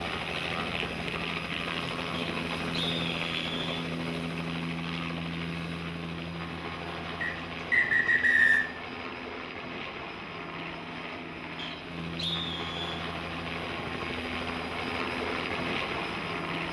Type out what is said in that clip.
(no speech)